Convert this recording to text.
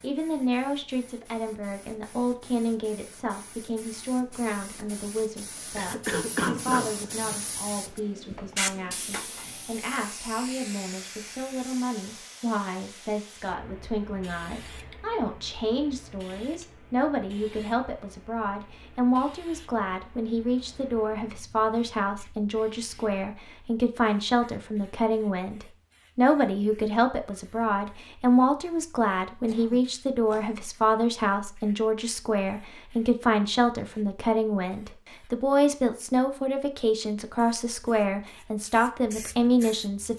Even the narrow streets of Edinburgh and the old Canongate itself became historic ground under the wizard's spell. His father was not at all pleased with his long absence, and asked how he had managed with so little money. "Why," said Scott with twinkling eyes, "I don't change stories." Nobody who could help it was abroad, and Walter was glad when he reached the door of his father's house in George's Square and could find shelter from the cutting wind. Nobody who could help it was abroad, and Walter was glad when he reached the door of his father's house in George's Square and could find shelter from the cutting wind. The boys built snow fortifications across the square and stocked them with ammunition sufficient